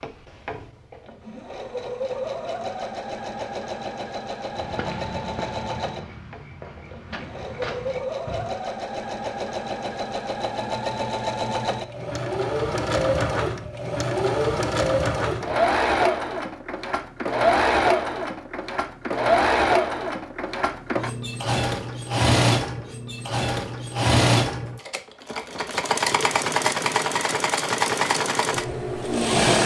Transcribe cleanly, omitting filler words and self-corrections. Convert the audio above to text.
(no speech)